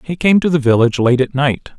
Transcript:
He came to the village late at night,